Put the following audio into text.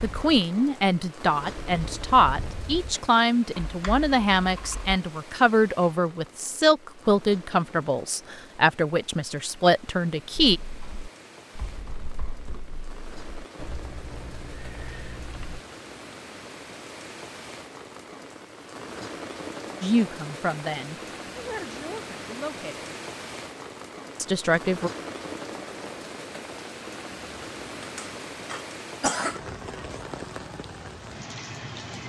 The Queen and Dot and Tot each climbed into one of the hammocks and were covered over with silk quilted comfortables, after which Mr. Split turned to Keith. You come from then? Where's your country located? It's destructive.